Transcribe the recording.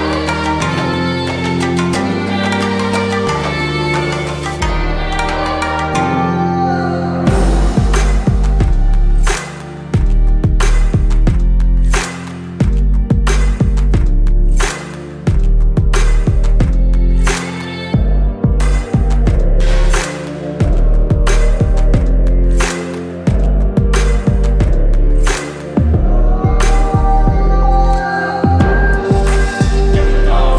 (no speech)